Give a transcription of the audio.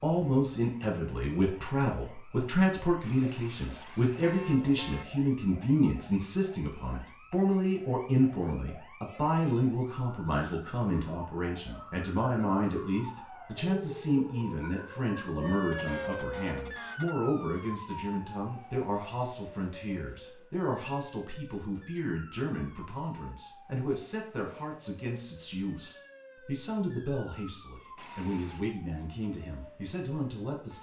almost inevitably with travel, with transport communications, with every condition of human convenience insisting upon it, formally or informally, a bilingual compromise will come into operation. And to my mind at least, the chances seem even that French will emerge on the upper hand. Moreover, against the German tongue, there are hostile frontiers. There are hostile people who fear German preponderance, and who have set their hearts against its use. He sounded the bell hastily, and when his waiting man came to him, he said to him to let the